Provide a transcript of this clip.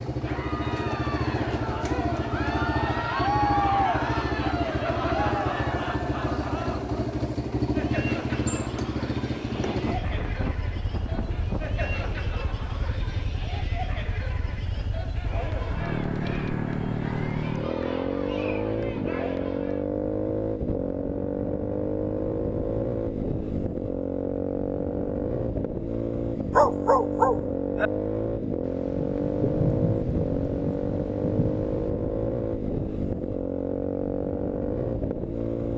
(no speech)